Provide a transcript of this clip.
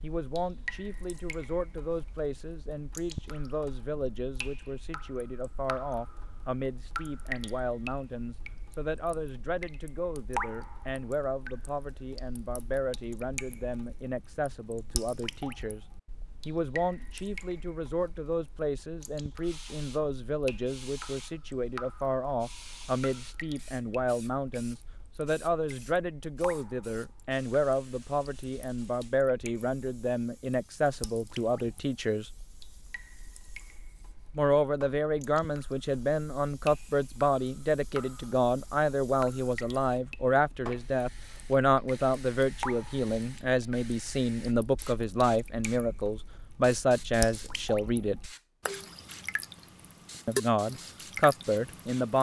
He was wont chiefly to resort to those places and preach in those villages which were situated afar off, amid steep and wild mountains, so that others dreaded to go thither, and whereof the poverty and barbarity rendered them inaccessible to other teachers. He was wont chiefly to resort to those places and preach in those villages which were situated afar off, amid steep and wild mountains, so that others dreaded to go thither, and whereof the poverty and barbarity rendered them inaccessible to other teachers. Moreover, the very garments which had been on Cuthbert's body dedicated to God, either while he was alive or after his death, were not without the virtue of healing, as may be seen in the book of his life and miracles, by such as shall read it. Of God, Cuthbert, in the body